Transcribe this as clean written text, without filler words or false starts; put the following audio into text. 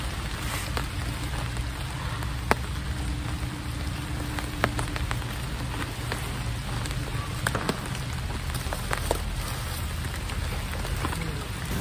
(no speech)